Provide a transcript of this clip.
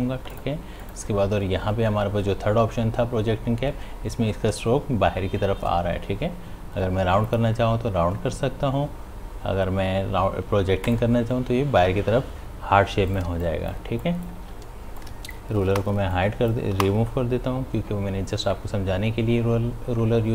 ठीक है। इसके बाद और यहाँ पे हमारे पास जो थर्ड ऑप्शन था प्रोजेक्टिंग कैप, इसमें इसका स्ट्रोक बाहर की तरफ आ रहा है, ठीक है। अगर मैं राउंड करना चाहूँ तो राउंड कर सकता हूँ, अगर मैं प्रोजेक्टिंग करना चाहूँ तो ये बाहर की तरफ हार्ट शेप में हो जाएगा, ठीक है। रूलर को मैं हाइड रिमूव कर देता हूँ, क्योंकि मैंने जस्ट आपको समझाने के लिए रूलर